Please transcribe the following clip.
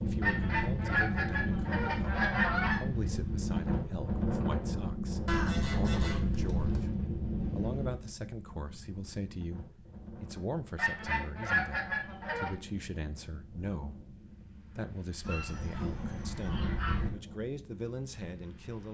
If you were compelled to live without a car, you'd probably sit beside an elk with white socks, all the way with George. Along about the second course he will say to you, "It's warm for September, isn't it?" To which you should answer, "No." That will dispose of the elk and stone him, which grazed the villain's head and killed